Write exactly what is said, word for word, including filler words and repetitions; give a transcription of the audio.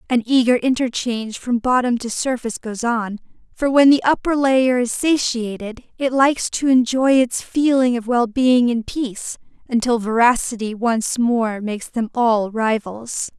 An eager interchange from bottom to surface goes on, for when the upper layer is satiated, it likes to enjoy its feeling of well-being and peace, until voracity once more makes them all rivals.